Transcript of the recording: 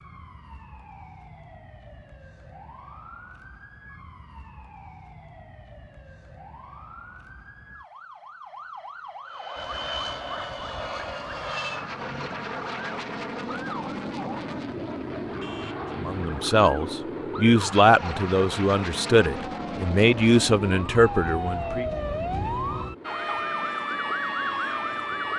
Themselves used Latin to those who understood it, and made use of an interpreter when preaching.